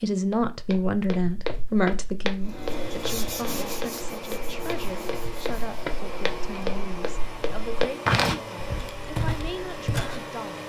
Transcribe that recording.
"It is not to be wondered at," remarked the king, "that your father kept such a treasure shut up for 15 years of the great grandfather. If I may not trust a dog,